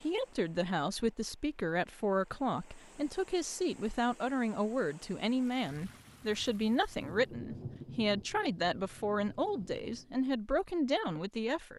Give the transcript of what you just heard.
He entered the house with the speaker at 4 o'clock and took his seat without uttering a word to any man. There should be nothing written. He had tried that before in old days and had broken down with the effort.